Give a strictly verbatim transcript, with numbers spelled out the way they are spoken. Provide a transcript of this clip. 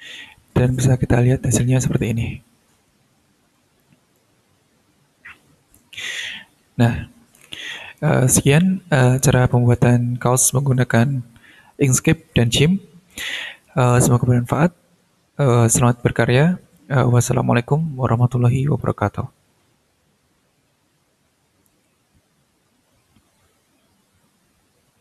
Dan bisa kita lihat hasilnya seperti ini. Nah, uh, sekian uh, cara pembuatan kaos menggunakan Inkscape dan GIMP. Uh, semoga bermanfaat. Uh, selamat berkarya. Uh, wassalamualaikum warahmatullahi wabarakatuh.